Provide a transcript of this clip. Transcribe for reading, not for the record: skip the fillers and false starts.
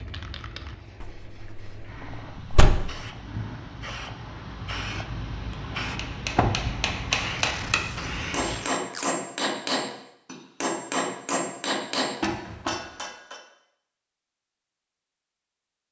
(no speech)